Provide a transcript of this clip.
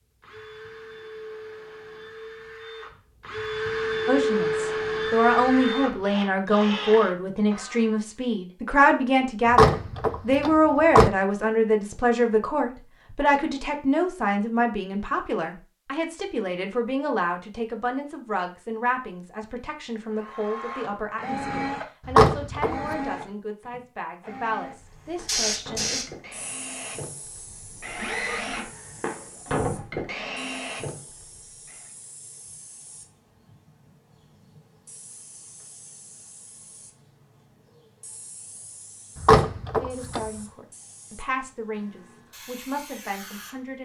Motionless, though our only hope lay in our going forward with an extreme of speed. The crowd began to gather. They were aware that I was under the displeasure of the court, but I could detect no signs of my being unpopular. I had stipulated for being allowed to take abundance of rugs and wrappings as protection from the cold of the upper atmosphere, and also 10 or a dozen good-sized bags of ballast. This question is... Day of starting court. Past the ranges, which must have been some 100